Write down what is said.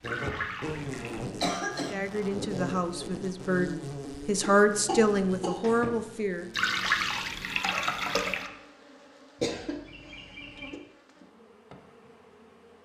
Staggered into the house with his burden, his heart stilling with a horrible fear.